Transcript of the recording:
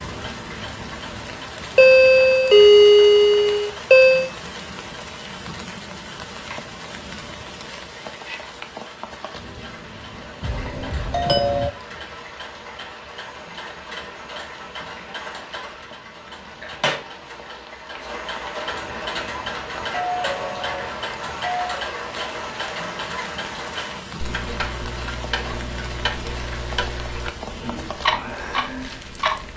(no speech)